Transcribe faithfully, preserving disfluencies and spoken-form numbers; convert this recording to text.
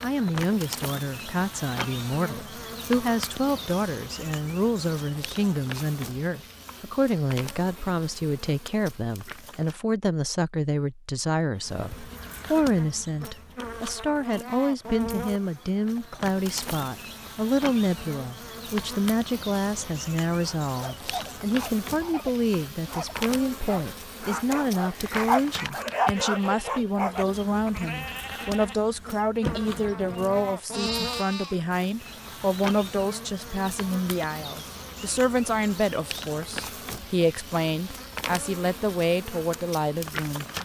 I am the youngest daughter of Katsai the Immortal, who has twelve daughters and rules over the kingdoms under the earth. Accordingly, God promised he would take care of them and afford them the succor they were desirous of. Poor innocent! A star had always been to him a dim, cloudy spot, a little nebula, which the magic glass has now resolved, and he can hardly believe that this brilliant point is not an optical illusion. And she must be one of those around him, one of those crowding either the row of seats in front or behind, or one of those just passing in the aisle. The servants are in bed, of course, he explained, as he led the way toward the lighted room.